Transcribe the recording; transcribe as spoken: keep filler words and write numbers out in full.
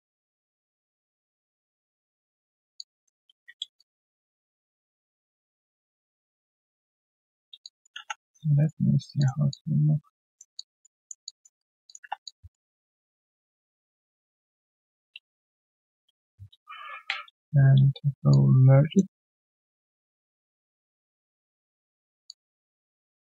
Let me see how it will look. And I will merge it.